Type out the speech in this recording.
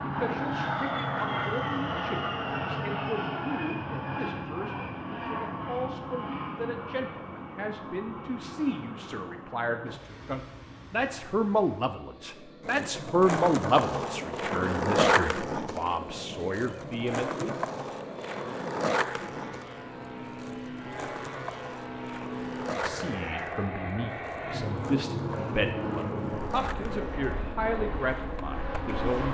Officials sticking on golden chains and forbidden visitors to the false belief that a gentleman has been to see you, sir, replied Mr. Skunk. That's her malevolence. That's her malevolence, returned Mr. Bob Sawyer vehemently. Seized from beneath some distant bed. Hopkins appeared highly gratified with his own